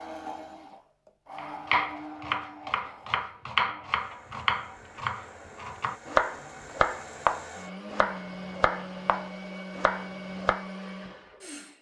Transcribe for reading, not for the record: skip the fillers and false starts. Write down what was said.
(no speech)